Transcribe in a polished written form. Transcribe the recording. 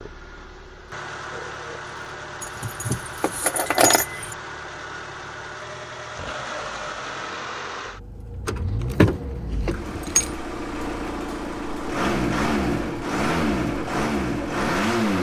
(no speech)